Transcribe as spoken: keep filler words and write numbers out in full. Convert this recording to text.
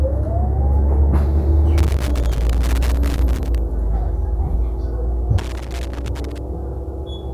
(no speech)